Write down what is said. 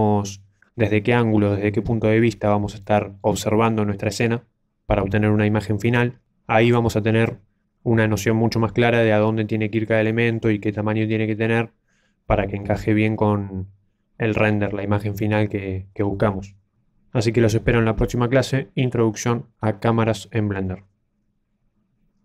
desde qué ángulo, desde qué punto de vista vamos a estar observando nuestra escena para obtener una imagen final. Ahí vamos a tener una noción mucho más clara de a dónde tiene que ir cada elemento y qué tamaño tiene que tener para que encaje bien con el render, la imagen final que buscamos. Así que los espero en la próxima clase, Introducción a cámaras en Blender.